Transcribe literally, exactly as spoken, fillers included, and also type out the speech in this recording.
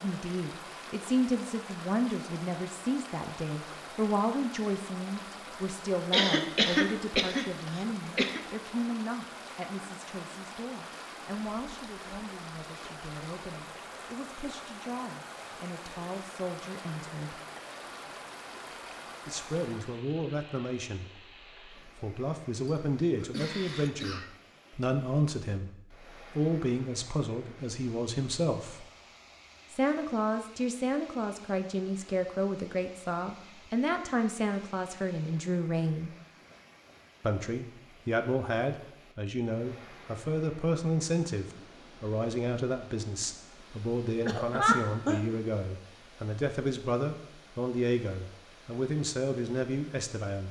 Indeed, it seemed as if wonders would never cease that day, for while rejoicing were still loud over the departure of the enemy, there came a knock at Missus Tracy's door, and while she was wondering whether she dared open it, it was pushed ajar, and a tall soldier entered. It spread into a roar of acclamation, for bluff is a weapon dear to every adventurer. None answered him, all being as puzzled as he was himself. Santa Claus, dear Santa Claus, cried Jimmy Scarecrow with a great sob, and that time Santa Claus heard him and drew rein. Country, the Admiral had, as you know, a further personal incentive arising out of that business aboard the Encarnacion a year ago, and the death of his brother, Don Diego, and with him sailed his nephew Esteban.